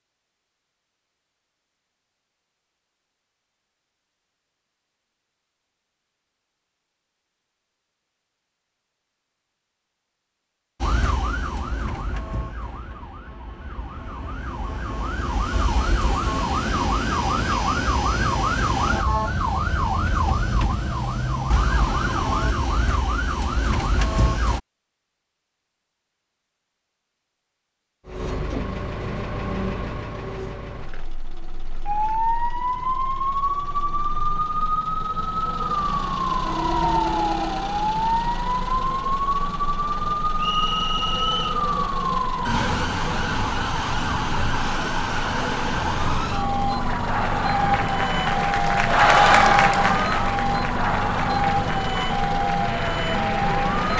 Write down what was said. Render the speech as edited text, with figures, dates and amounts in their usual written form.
(no speech)